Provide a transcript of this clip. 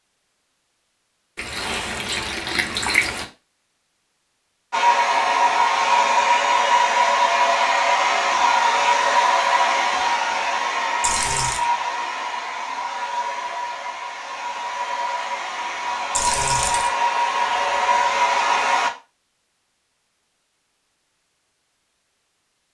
(no speech)